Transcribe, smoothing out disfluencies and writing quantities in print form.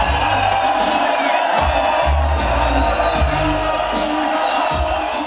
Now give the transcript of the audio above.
(no speech)